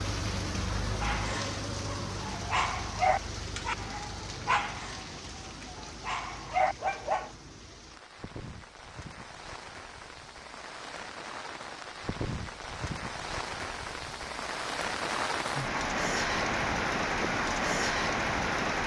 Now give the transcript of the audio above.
(no speech)